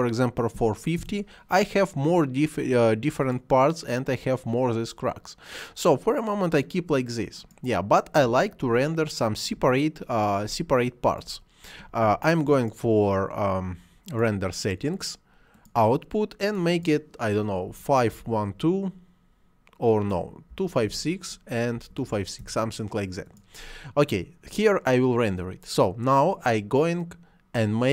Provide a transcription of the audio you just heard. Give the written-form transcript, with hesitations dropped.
for example 450, I have more different parts and I have more these cracks. So for a moment I keep like this. Yeah, but I like to render some separate parts. I'm going for render settings, output, and make it, I don't know, 512 or no, 256 and 256, something like that. Okay, here I will render it. So now I going and make